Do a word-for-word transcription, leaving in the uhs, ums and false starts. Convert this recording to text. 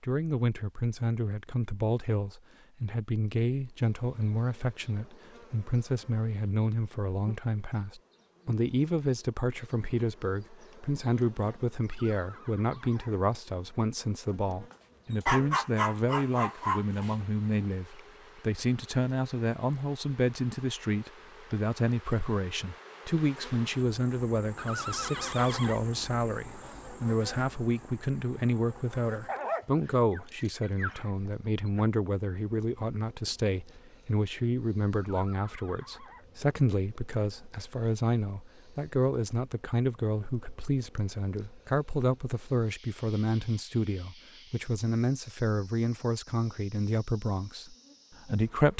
During the winter Prince Andrew had come to Bald Hills and had been gay, gentle, and more affectionate than Princess Mary had known him for a long time past. On the eve of his departure from Petersburg, Prince Andrew brought with him Pierre, who had not been to the Rostóvs once since the ball. In appearance they are very like the women among whom they live. They seem to turn out of their unwholesome beds into the street without any preparation. Two weeks when she was under the weather cost us six thousand dollars salary, and there was half a week we couldn't do any work without her. "Don't go," she said in a tone that made him wonder whether he really ought not to stay, and which he remembered long afterwards. Secondly, because, as far as I know, that girl is not the kind of girl who could please Prince Andrew. The car pulled up with a flourish before the Manton studio, which was an immense affair of reinforced concrete in the Upper Bronx. And he crept